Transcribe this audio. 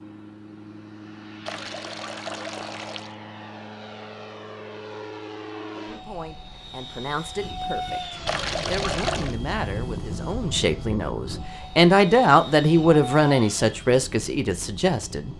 Point and pronounced it perfect. There was nothing the matter with his own shapely nose, and I doubt that he would have run any such risk as Edith suggested.